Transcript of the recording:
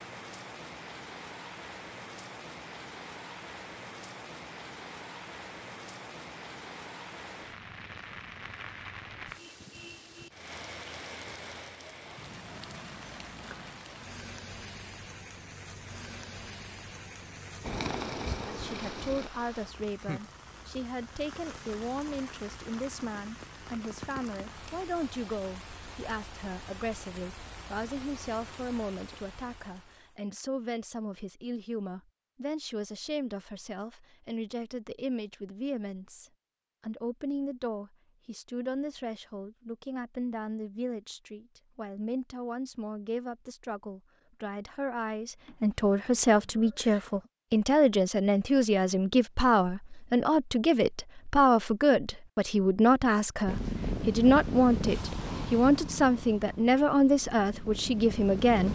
As she had told Aldous Raeburn, she had taken a warm interest in this man and his family. "Why don't you go?" he asked her aggressively, rousing himself for a moment to attack her, and so vent some of his ill humour. Then she was ashamed of herself, and rejected the image with vehemence. And opening the door, he stood on the threshold looking up and down the village street, while Minta once more gave up the struggle, dried her eyes, and told herself to be cheerful. Intelligence and enthusiasm give power, and ought to give it, power for good. But he would not ask her. He did not want it. He wanted something that never on this earth would she give him again,